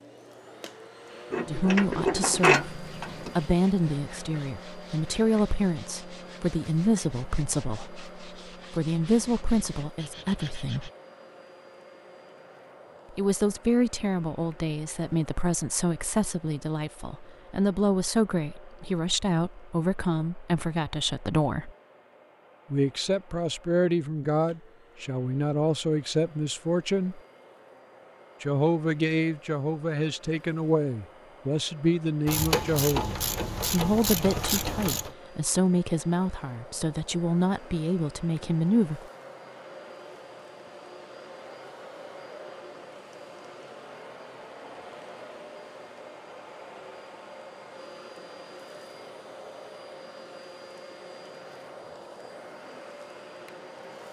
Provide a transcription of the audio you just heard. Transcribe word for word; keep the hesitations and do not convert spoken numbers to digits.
To whom you ought to serve, abandon the exterior, the material appearance, for the invisible principle. For the invisible principle is everything. It was those very terrible old days that made the present so excessively delightful, and the blow was so great, he rushed out, overcome, and forgot to shut the door. We accept prosperity from God. Shall we not also accept misfortune? Jehovah gave, Jehovah has taken away. Blessed be the name of Jehovah. You hold a bit too tight, and so make his mouth hard, so that you will not be able to make him maneuver.